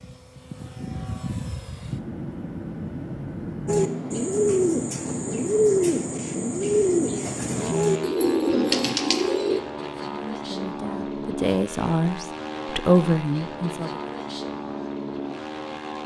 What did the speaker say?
The day is ours, over him and for